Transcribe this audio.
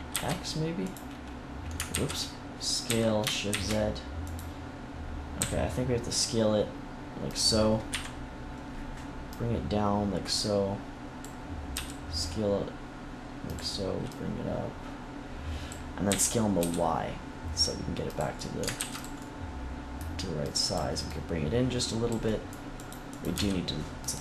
X maybe? Oops. Scale Shift Z. Okay, I think we have to scale it like so. Bring it down like so. Scale it like so. Bring it up. And then scale on the Y so we can get it back to the right size. We can bring it in just a little bit. We do need to